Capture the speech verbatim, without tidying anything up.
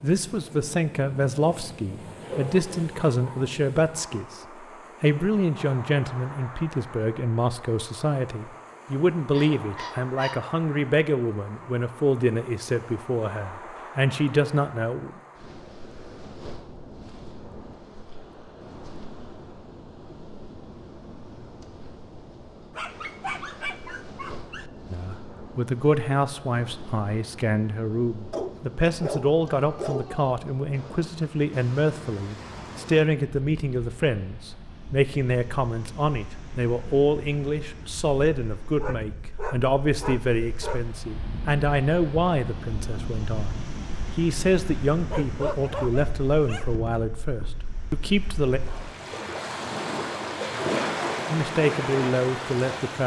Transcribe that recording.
This was Vasenka Veslovsky, a distant cousin of the Sherbatskys, a brilliant young gentleman in Petersburg and Moscow society. You wouldn't believe it, I'm like a hungry beggar woman when a full dinner is set before her, and she does not know. With a good housewife's eye scanned her room. The peasants had all got up from the cart and were inquisitively and mirthfully staring at the meeting of the friends, making their comments on it. They were all English, solid and of good make, and obviously very expensive. And I know why, the princess went on. He says that young people ought to be left alone for a while at first, to keep to the le- unmistakably loath to let the